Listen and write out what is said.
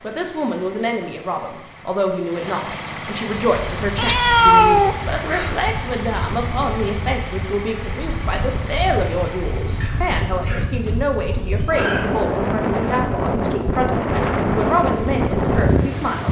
But this woman was an enemy of Robin's, although he knew it not, and she rejoiced at her chance to be relieved. But reflect, madame, upon the effect which will be produced by the sale of your jewels. Pan, however, seemed in no way to be afraid of the bold and resolute Accolon who stood in front of him, and when Robin demanded his purse, he smiled